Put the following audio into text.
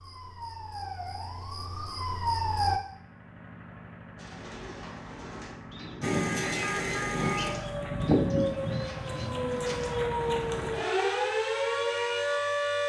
(no speech)